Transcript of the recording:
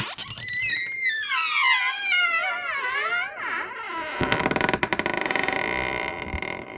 (no speech)